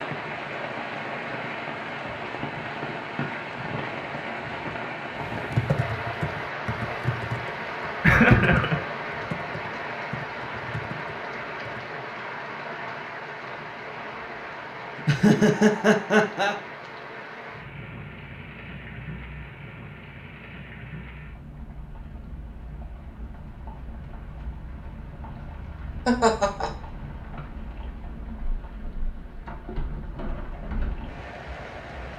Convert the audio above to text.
(no speech)